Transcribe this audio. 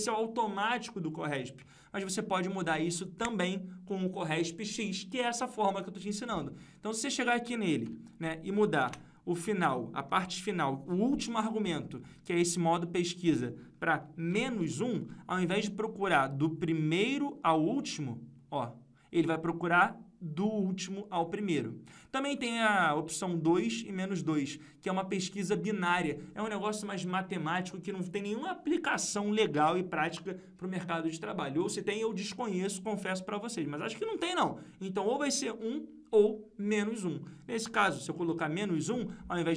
Esse é o automático do Corresp, mas você pode mudar isso também com o Corresp X, que é essa forma que eu estou te ensinando. Então, se você chegar aqui nele, né, e mudar o final, a parte final, o último argumento, que é esse modo pesquisa, para -1, ao invés de procurar do primeiro ao último, ó, ele vai procurar do último ao primeiro. Também tem a opção 2 e -2, que é uma pesquisa binária. É um negócio mais matemático que não tem nenhuma aplicação legal e prática para o mercado de trabalho. Ou se tem, eu desconheço, confesso para vocês, mas acho que não tem não. Então, ou vai ser 1 ou -1. Nesse caso, se eu colocar -1, ao invés